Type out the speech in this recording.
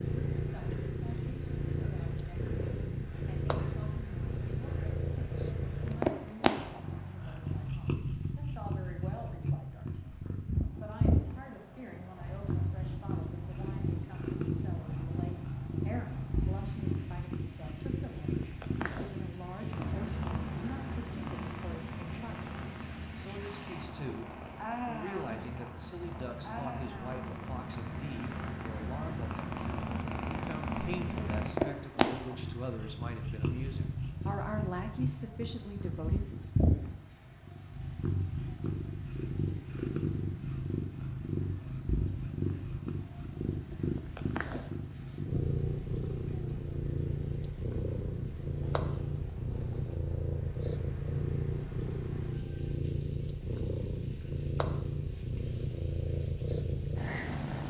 Realizing that the silly ducks thought his wife a fox indeed, were alarmed at him. He found painful that spectacle, which to others might have been amusing. Are our lackeys sufficiently devoted?